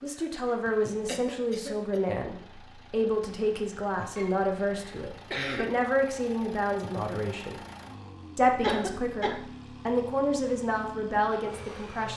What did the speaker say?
Mr. Tulliver was an essentially sober man, able to take his glass and not averse to it, but never exceeding the bounds of moderation. Step becomes quicker, and the corners of his mouth rebel against the compression